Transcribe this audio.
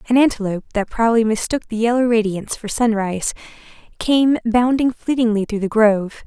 An antelope that proudly mistook the yellow radiance for sunrise came bounding fleetingly through the grove.